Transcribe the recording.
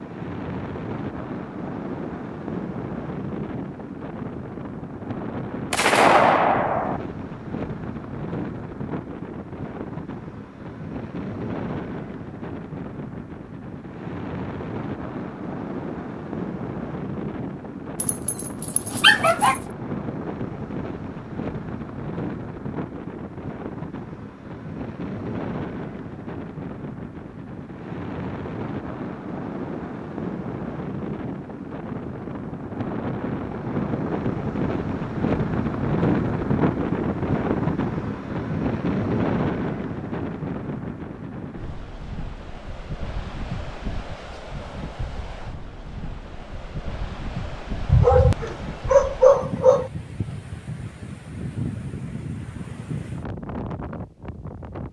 (no speech)